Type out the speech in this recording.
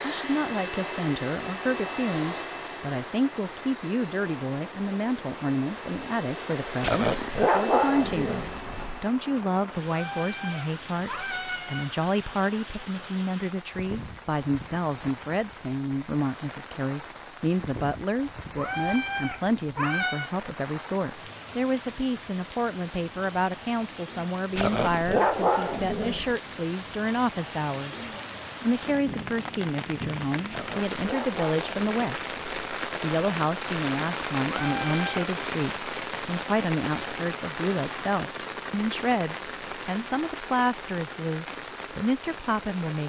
I should not like to offend her or hurt her feelings, but I think we'll keep you, Dirty Boy, and the mantel ornaments in the attic for the present, before the barn chamber. Don't you love the white horse and the hay cart, and the jolly party picnicking under the tree?" "By themselves in Fred's family," remarked Mrs. Carey, "means the butler, footman, and plenty of money for help of every sort." "There was a piece in a Portland paper about a consul somewhere being fired because he set in his shirt sleeves during office hours." When the Careys had first seen their future home, they had entered the village from the west, the yellow house being the last one on the elm-shaded street, and quite on the outskirts of Beulah itself, and in shreds, and some of the plaster is loose. But Mr. Popham will make